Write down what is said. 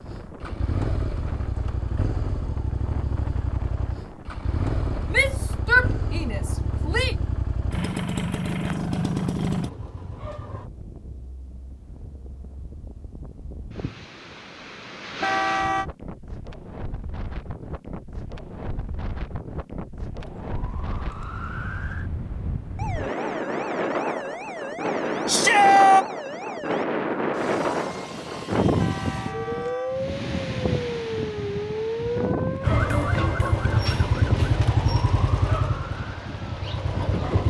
Mr. Penis, please.